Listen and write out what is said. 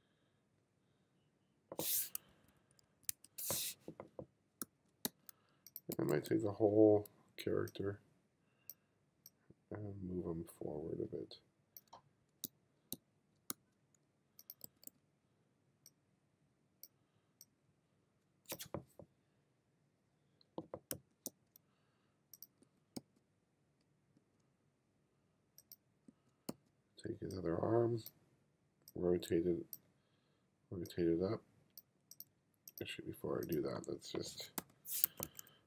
I might take the whole character and move them forward a bit. Take another arm, rotate it up. Actually, before I do that, let's just